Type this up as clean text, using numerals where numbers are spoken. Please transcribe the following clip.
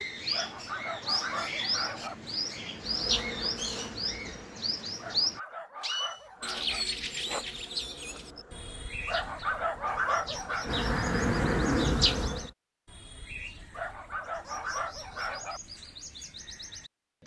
(no speech)